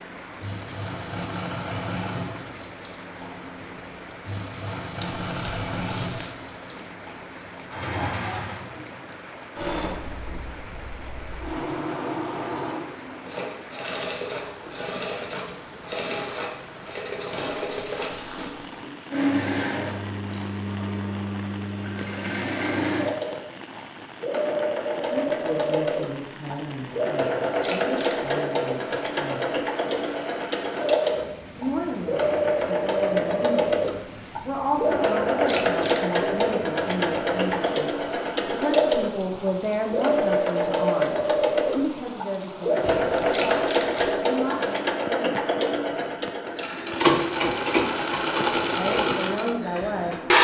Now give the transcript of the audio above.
Let's get back to this Thailand stuff. I keep losing track. Normal, people are normals. We're also over the top more irritable in most places. Because the people who are there more accustomed to arms, and because of their desensitized to shock, they're not that afraid. Hey, so young as I was,